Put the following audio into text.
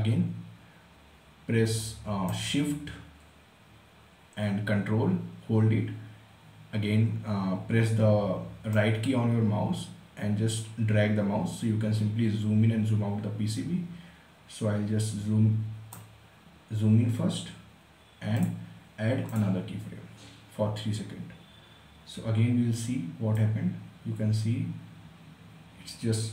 Again press shift and control, hold it. Again press the right key on your mouse and just drag the mouse, so you can simply zoom in and zoom out the PCB. So I'll just zoom in first and add another keyframe for 3 seconds. So again we will see what happened. You can see it's just